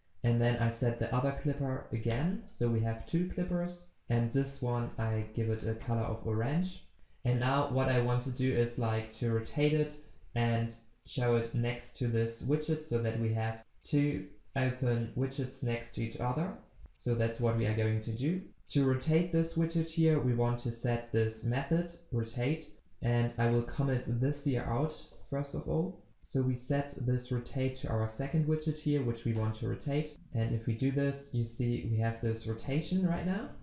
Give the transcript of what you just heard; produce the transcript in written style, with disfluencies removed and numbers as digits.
And then I set the other clipper again, so we have 2 clippers, and this one I give it a color of orange. And now what I want to do is like to rotate it and show it next to this widget so that we have 2 open widgets next to each other. So that's what we are going to do. To rotate this widget here, we want to set this method, rotate, and I will comment this here out first of all. So we set this rotate to our second widget here, which we want to rotate. And if we do this, you see we have this rotation right now.